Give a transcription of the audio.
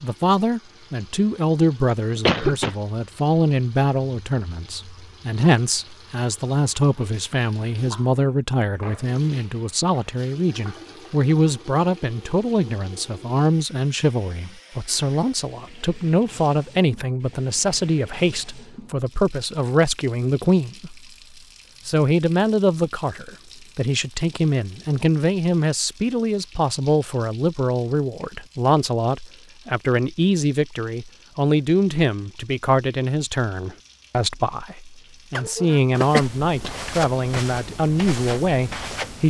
The father and 2 elder brothers of Percival had fallen in battle or tournaments, and hence, as the last hope of his family, his mother retired with him into a solitary region, where he was brought up in total ignorance of arms and chivalry. But Sir Launcelot took no thought of anything but the necessity of haste for the purpose of rescuing the queen. So he demanded of the carter that he should take him in and convey him as speedily as possible for a liberal reward. Launcelot, after an easy victory, only doomed him to be carted in his turn. Passed by, and seeing an armed knight traveling in that unusual way, he